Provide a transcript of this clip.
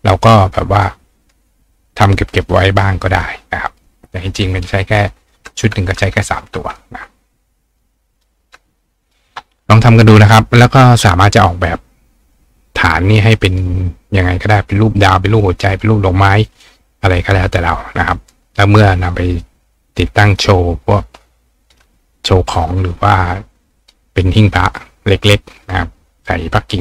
เราก็แบบว่าทำเก็บไว้บ้างก็ได้นะครับแต่จริงๆมันใช้แค่ชุดหนึ่งก็ใช้แค่3ตัวนะลองทำกันดูนะครับแล้วก็สามารถจะออกแบบฐานนี้ให้เป็นยังไงก็ได้เป็นรูปดาวเป็นรูปหัวใจเป็นรูปดอกไม้อะไรก็แล้วแต่เรานะครับแล้วเมื่อนำไปติดตั้งโชว์พวกโชว์ของหรือว่าเป็นหิ้งพระเล็กๆนะครับใส่ปักกิ่ง